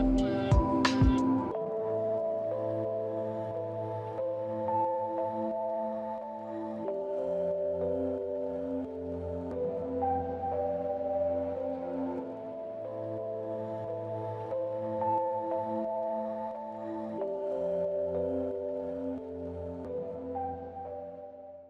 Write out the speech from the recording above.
(no speech)